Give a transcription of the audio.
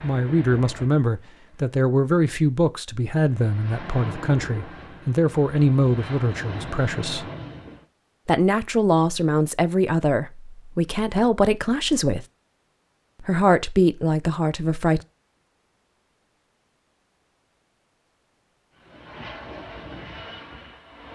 My reader must remember that there were very few books to be had then in that part of the country, and therefore any mode of literature was precious. That natural law surmounts every other. We can't help what it clashes with. Her heart beat like the heart of a frightened.